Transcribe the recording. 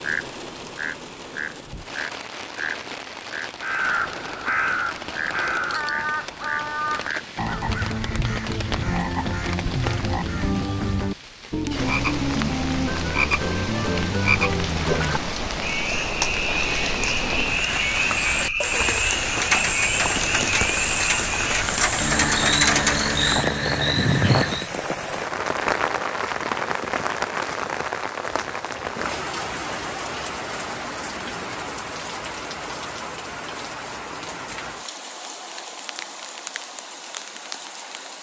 (no speech)